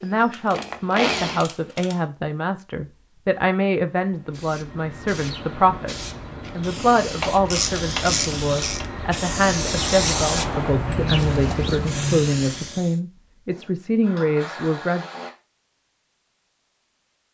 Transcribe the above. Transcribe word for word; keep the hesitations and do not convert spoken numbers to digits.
And thou shalt smite the house of Ahab thy master, that I may avenge the blood of my servants the prophets, and the blood of all the servants of the Lord, at the hand of Jezebel." Buckled to emulate the verdant clothing of the plane, its receding rays were gradually